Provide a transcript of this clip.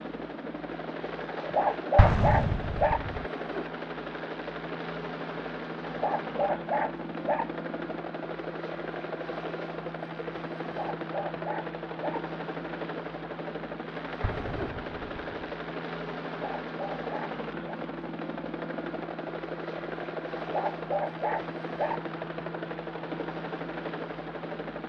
(no speech)